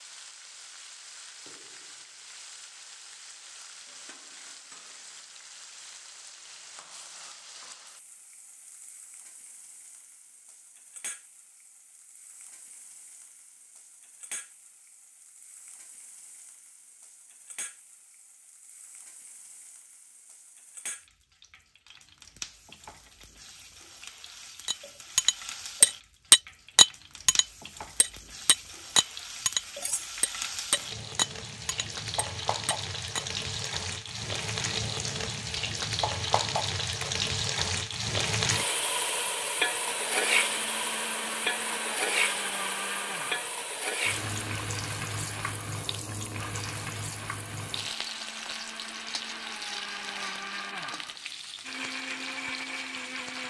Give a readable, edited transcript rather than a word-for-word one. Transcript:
(no speech)